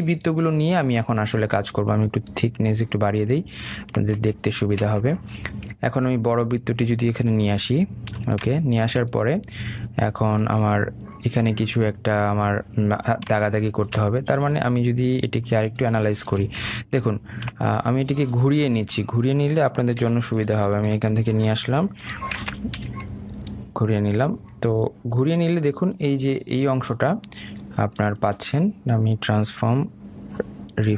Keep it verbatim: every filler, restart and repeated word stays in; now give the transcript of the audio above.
বৃত্তগুলো নিয়ে আমি এখন আসলে কাজ করব। আমি একটু থিকনেস একটু বাড়িয়ে দেই, আপনাদের দেখতে সুবিধা হবে। এখন আমি বড় বৃত্তটি যদি এখানে নিয়ে আসি, ওকে, নিয়ে আসার পরে এখন আমার এখানে কিছু একটা আমার দাগাদাগি করতে হবে। তার মানে আমি যদি এটিকে আরেকটু অ্যানালাইজ করি, দেখুন আমি এটিকে ঘুরিয়ে নিচ্ছি, ঘুরিয়ে নিলে আপনাদের জন্য সুবিধা হবে। আমি এখান থেকে নিয়ে আসলাম, ঘুরিয়ে নিলাম। তো ঘুরিয়ে নিলে দেখুন এই যে এই অংশটা আপনার পাচ্ছেন। আমি ট্রান্সফর্ম